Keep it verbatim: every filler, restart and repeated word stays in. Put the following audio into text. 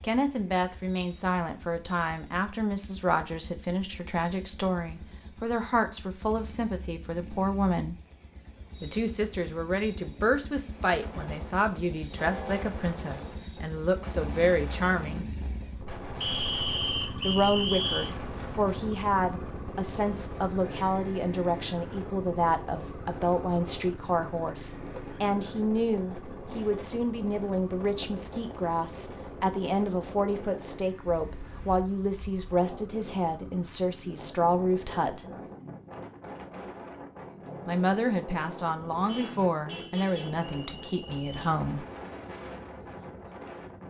Kenneth and Beth remained silent for a time after Missus Rogers had finished her tragic story, for their hearts were full of sympathy for the poor woman. The two sisters were ready to burst with spite when they saw Beauty dressed like a princess and look so very charming. The roan whickered, for he had a sense of locality and direction equal to that of a Beltline streetcar horse, and he knew he would soon be nibbling the rich mesquite grass at the end of a forty-foot stake rope while Ulysses rested his head in Circe's straw-roofed hut. My mother had passed on long before, and there was nothing to keep me at home.